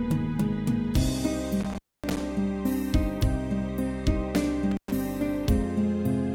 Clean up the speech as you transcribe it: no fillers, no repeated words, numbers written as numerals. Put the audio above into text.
(no speech)